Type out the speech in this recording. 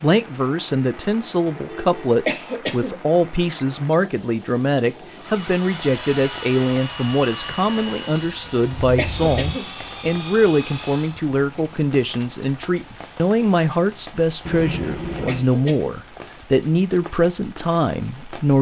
Blank verse and the 10-syllable couplet with all pieces markedly dramatic have been rejected as alien from what is commonly understood by song and rarely conforming to lyrical conditions and treatment. Knowing my heart's best treasure was no more, that neither present time nor